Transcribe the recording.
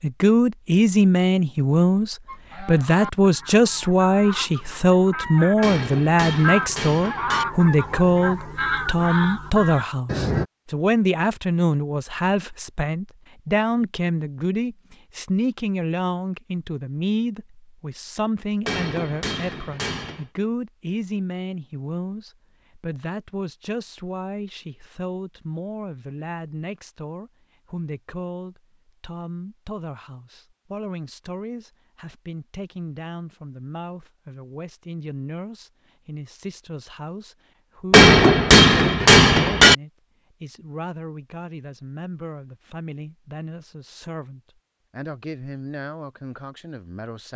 A good, easy man he was, but that was just why she thought more of the lad next door, whom they called Tom Totherhouse. So when the afternoon was half spent, down came the goody, sneaking along into the mead with something under her apron. A good, easy man he was, but that was just why she thought more of the lad next door, whom they called Tom Totherhouse. Following stories have been taken down from the mouth of a West Indian nurse in his sister's house, who is rather regarded as a member of the family than as a servant. And I'll give him now a concoction of meadow